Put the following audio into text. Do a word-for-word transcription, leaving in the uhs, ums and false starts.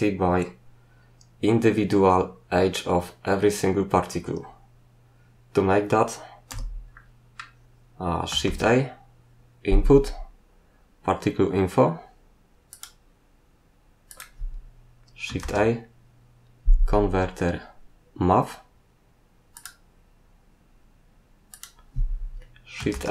by individual age of every single particle. To make that, uh, Shift A, input, particle info, Shift A, converter math, Shift